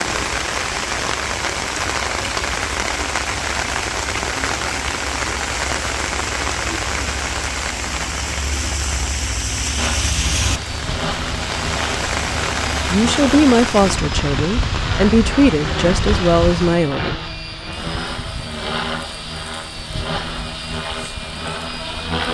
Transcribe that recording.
You shall be my foster children, and be treated just as well as my own.